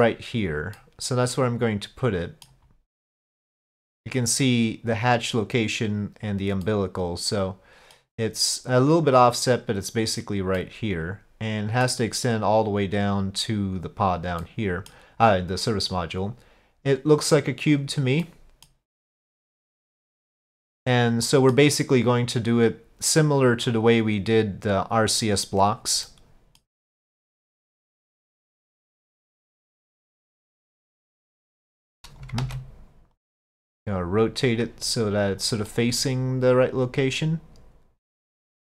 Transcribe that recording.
right here. So that's where I'm going to put it. You can see the hatch location and the umbilical. So it's a little bit offset, but it's basically right here. And it has to extend all the way down to the pod down here, the service module. It looks like a cube to me. And so we're basically going to do it similar to the way we did the RCS blocks. Rotate it so that it's sort of facing the right location.